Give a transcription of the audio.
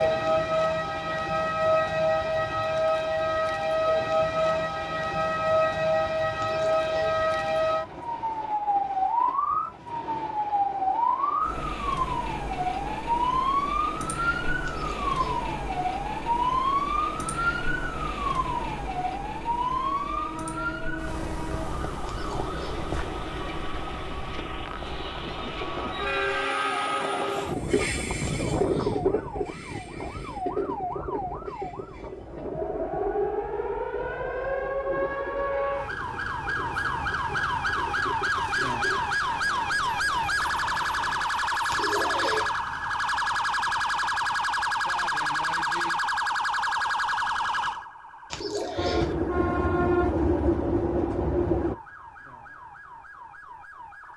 (no speech)